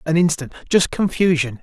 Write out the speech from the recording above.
An instant, just confusion.